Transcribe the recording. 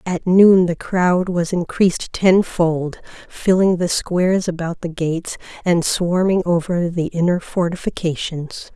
At noon the crowd was increased tenfold, filling the squares about the gates and swarming over the inner fortifications.